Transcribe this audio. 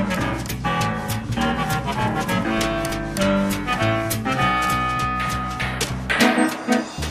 (no speech)